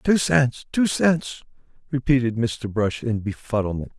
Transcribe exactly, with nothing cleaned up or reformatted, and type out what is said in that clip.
Two cents, two cents, repeated Mister Brush in befuddlement.